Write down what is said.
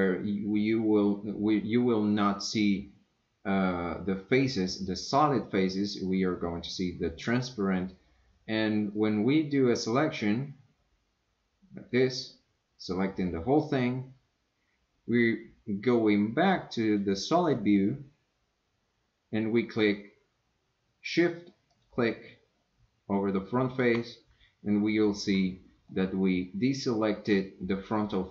you will not see the faces, the solid faces. We are going to see the transparent. And when we do a selection like this, selecting the whole thing, we're going back to the solid view, and we click shift click over the front face, and we will see that we deselected the frontal